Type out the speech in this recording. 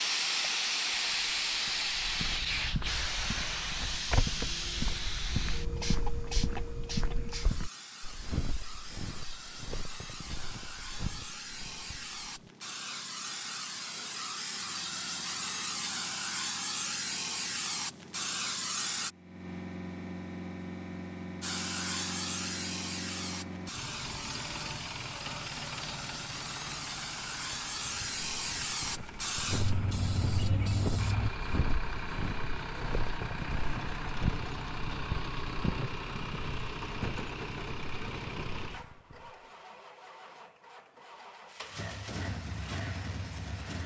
(no speech)